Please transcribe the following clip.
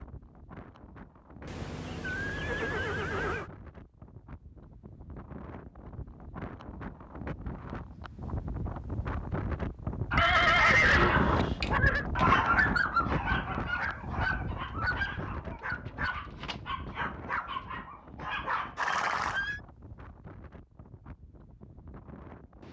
(no speech)